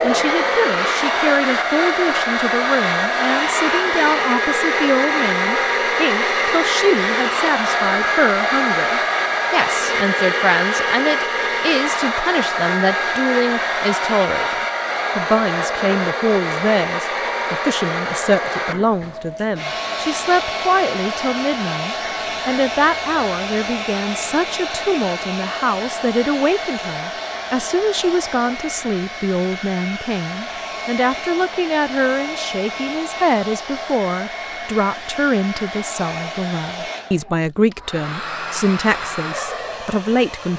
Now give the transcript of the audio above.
When she had finished, she carried a full dish into the room, and, sitting down opposite the old man, ate till she had satisfied her hunger. "Yes," answered Franz, "and it is to punish them that duelling is tolerated. The vines claim the hall as theirs, the fishermen assert that it belongs to them." She slept quietly till midnight, and at that hour there began such a tumult in the house that it awakened her. As soon as she was gone to sleep, the old man came, and after looking at her and shaking his head as before, dropped her into the cellar below. "Is by a Greek term, syntaxis, but of late